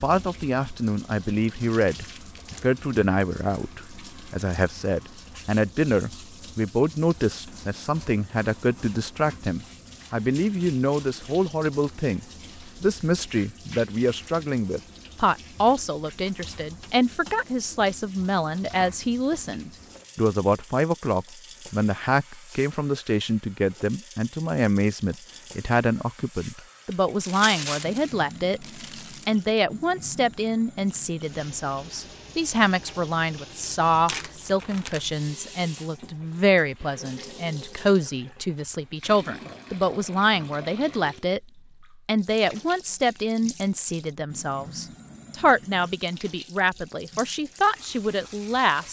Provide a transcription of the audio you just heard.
Part of the afternoon I believe he read. Gertrude and I were out, as I have said, and at dinner we both noticed that something had occurred to distract him. I believe you know this whole horrible thing, this mystery that we are struggling with." Pot also looked interested, and forgot his slice of melon as he listened. It was about 5 o'clock when the hack came from the station to get them, and to my amazement it had an occupant. The boat was lying where they had left it, and they at once stepped in and seated themselves. These hammocks were lined with soft, silken cushions and looked very pleasant and cozy to the sleepy children. The boat was lying where they had left it, and they at once stepped in and seated themselves. Heart now began to beat rapidly, for she thought she would at last